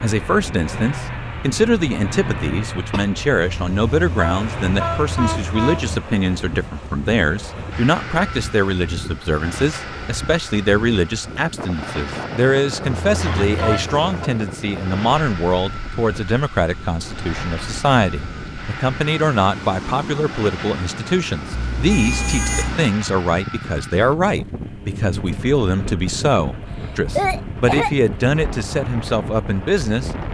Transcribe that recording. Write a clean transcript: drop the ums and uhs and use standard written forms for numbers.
As a first instance, consider the antipathies which men cherish on no better grounds than that persons whose religious opinions are different from theirs do not practice their religious observances, especially their religious abstinences. There is confessedly a strong tendency in the modern world towards a democratic constitution of society, accompanied or not by popular political institutions. These teach that things are right because they are right, because we feel them to be so. But if he had done it to set himself up in business,